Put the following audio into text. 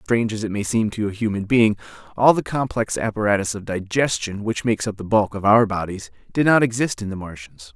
Strange as it may seem to a human being, all the complex apparatus of digestion, which makes up the bulk of our bodies, did not exist in the Martians.